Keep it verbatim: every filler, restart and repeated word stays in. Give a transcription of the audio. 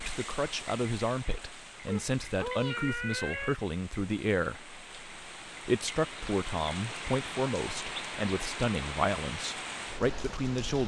the crutch out of his armpit and sent that uncouth missile hurtling through the air. It struck poor Tom, point foremost, and with stunning violence, right between the shoulders